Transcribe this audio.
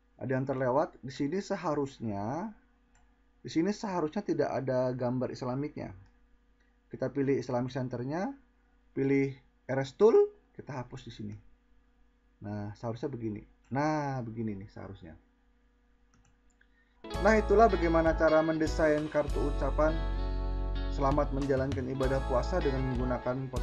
Ada yang terlewat. Di sini seharusnya tidak ada gambar Islamicnya. Kita pilih Islamic Center-nya, pilih Erase Tool, kita hapus di sini. Nah, seharusnya begini. Nah, begini nih seharusnya. Nah, itulah bagaimana cara mendesain kartu ucapan selamat menjalankan ibadah puasa dengan menggunakan